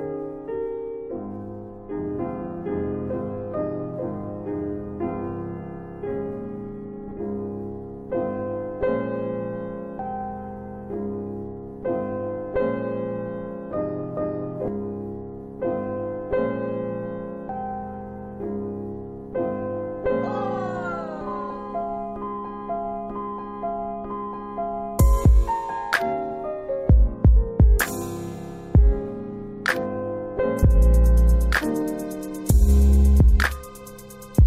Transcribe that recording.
(no speech)